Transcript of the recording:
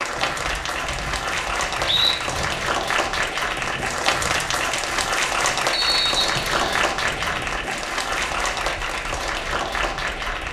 (no speech)